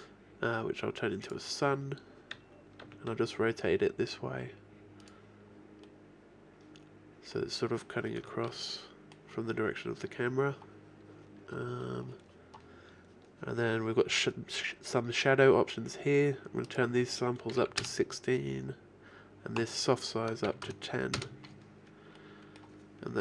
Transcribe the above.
which I'll turn into a sun, and I'll just rotate it this way. So it's sort of cutting across from the direction of the camera. And then we've got some shadow options here. I'm going to turn these samples up to 16 and this soft size up to 10.